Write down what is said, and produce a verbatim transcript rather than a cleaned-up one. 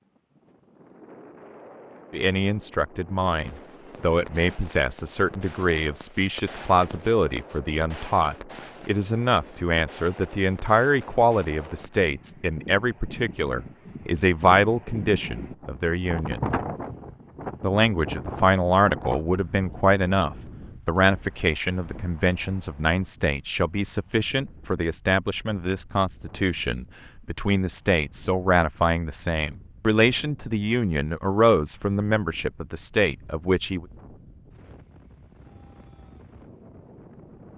Any instructed mind, though it may possess a certain degree of specious plausibility for the untaught, it is enough to answer that the entire equality of the states in every particular is a vital condition of their union. The language of the final article would have been quite enough. The ratification of the conventions of nine states shall be sufficient for the establishment of this Constitution between the states so ratifying the same. Relation to the Union arose from the membership of the state of which he